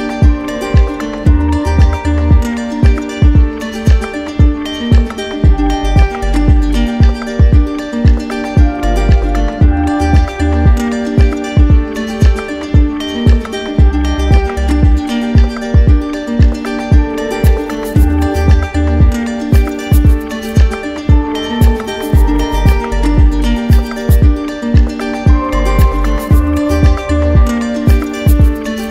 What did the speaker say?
(no speech)